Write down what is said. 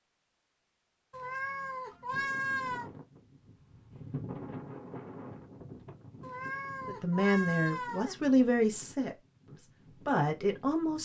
That the man there was really very sick, but it almost